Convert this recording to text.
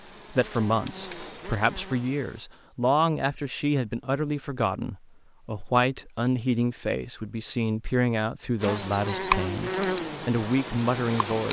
that for months, perhaps for years, long after she had been utterly forgotten, a white, unheeding face would be seen peering out through those latticed panes, and a weak muttering voice